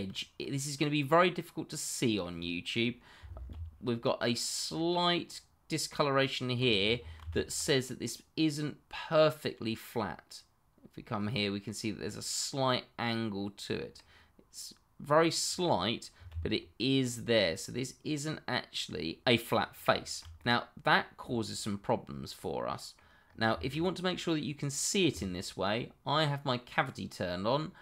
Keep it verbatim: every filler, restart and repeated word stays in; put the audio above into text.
This is going to be very difficult to see on YouTube. We've got a slight discoloration here that says that this isn't perfectly flat. If we come here, we can see that there's a slight angle to it. It's very slight, but it is there. So this isn't actually a flat face. Now, that causes some problems for us. Now, if you want to make sure that you can see it in this way, I have my cavity turned on,